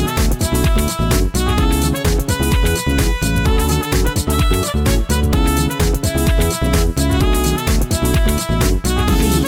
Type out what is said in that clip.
(no speech)